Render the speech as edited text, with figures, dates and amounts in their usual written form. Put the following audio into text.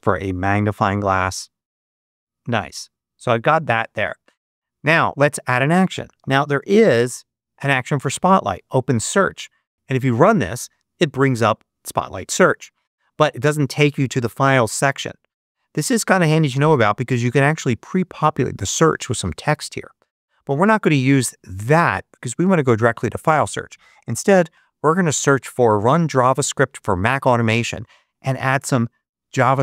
for a magnifying glass. Nice. So I've got that there. Now let's add an action. Now there is an action for Spotlight, open search. And if you run this, it brings up Spotlight search, but it doesn't take you to the files section. This is kind of handy to know about because you can actually pre-populate the search with some text here. But we're not going to use that because we want to go directly to file search. Instead, we're going to search for run JavaScript for Mac automation and add some JavaScript